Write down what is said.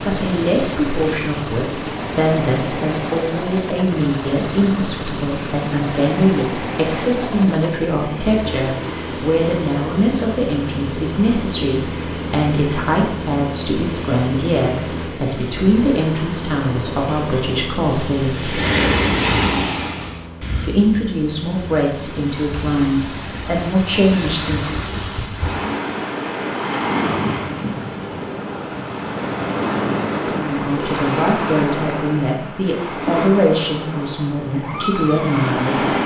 but a less proportion would, then this is always a media inhospitable and unfamiliar, except in military architecture, where the narrowness of the entrance is necessary, and its height adds to its grandeur, as between the entrance tunnels of our British castles. To introduce more grace into its lines, and more change into after the right road had been left, the aberration was more to be admired.